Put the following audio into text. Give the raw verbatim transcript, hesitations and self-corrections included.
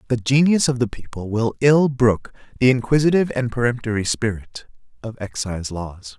The genius of the people will ill brook the inquisitive and peremptory spirit of excise laws.